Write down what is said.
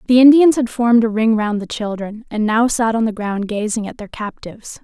The Indians had formed a ring round the children and now sat on the ground gazing at their captives.